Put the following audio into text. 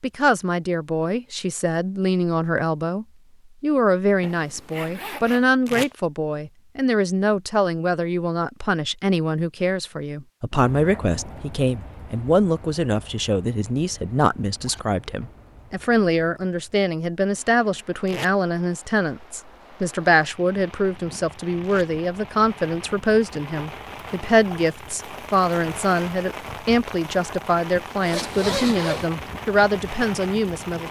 "Because, my dear boy," she said, leaning on her elbow, "you are a very nice boy, but an ungrateful boy, and there is no telling whether you will not punish anyone who cares for you." Upon my request, he came, and one look was enough to show that his niece had not misdescribed him. A friendlier understanding had been established between Alan and his tenants. Mr. Bashwood had proved himself to be worthy of the confidence reposed in him. The Pedgifts, father and son, had amply justified their client's good opinion of them. "It rather depends on you, Miss Middleton,"